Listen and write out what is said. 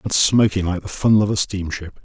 and smoking like the funnel of a steamship.